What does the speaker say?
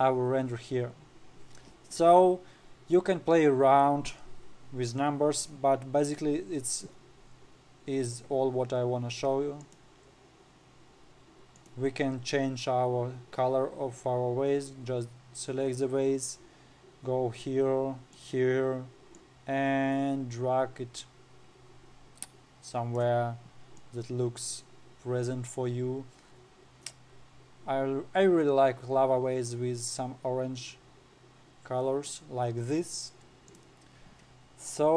I will render here. So you can play around with numbers, but basically is all what I want to show you. We can change our color of our vase. Just select the vase, go here, here, and drag it somewhere that looks present for you. I really like lava vase with some orange colors like this. So